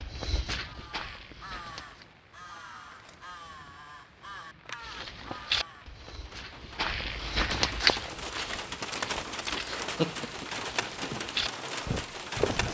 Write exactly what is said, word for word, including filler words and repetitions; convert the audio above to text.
(no speech)